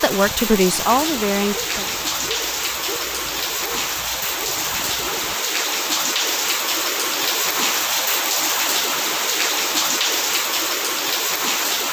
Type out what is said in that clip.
that work to produce all the varying